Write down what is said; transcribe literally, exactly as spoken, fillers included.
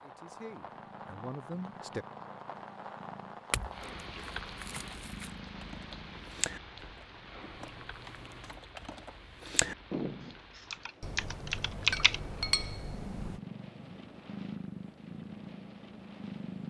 It is he, and one of them stepped.